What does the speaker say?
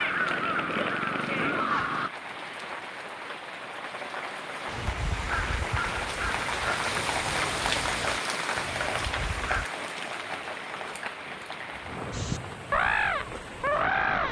(no speech)